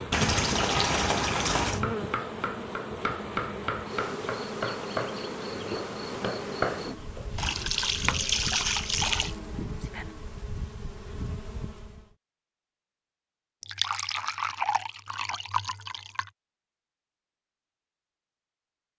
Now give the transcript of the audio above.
(no speech)